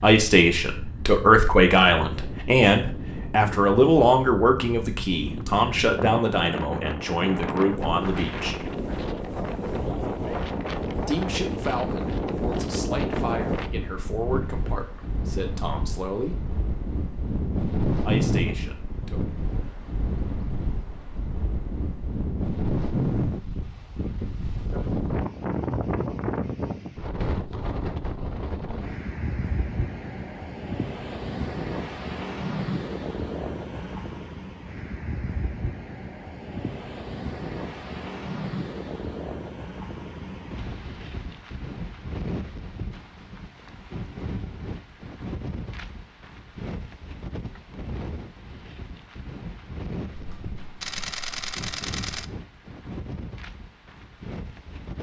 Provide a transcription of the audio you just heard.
ice station to Earthquake Island, and after a little longer working of the key, Tom shut down the dynamo and joined the group on the beach. "Steamship Falcon reports a slight fire in her forward compartment," said Tom slowly. "Ice station to..."